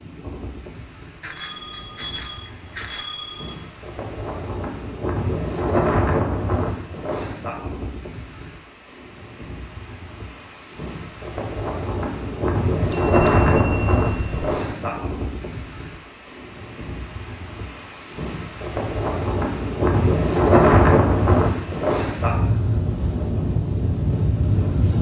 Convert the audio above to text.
Ah, ah, ah.